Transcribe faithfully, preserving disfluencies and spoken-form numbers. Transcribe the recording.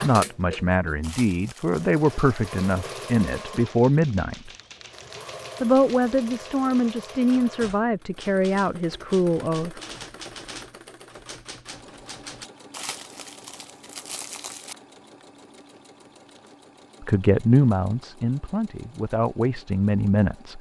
Not much matter indeed, for they were perfect enough in it before midnight. The boat weathered the storm, and Justinian survived to carry out his cruel oath. Could get new mounts in plenty without wasting many minutes,